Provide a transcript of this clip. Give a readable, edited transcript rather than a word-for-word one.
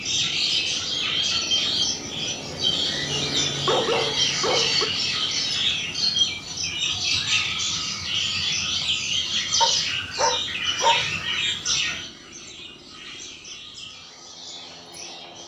(no speech)